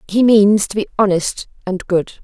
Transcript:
He means to be honest and good.